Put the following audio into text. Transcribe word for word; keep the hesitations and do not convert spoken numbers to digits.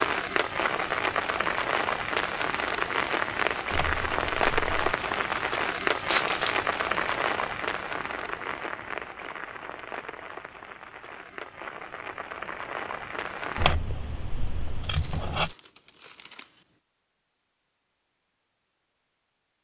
(no speech)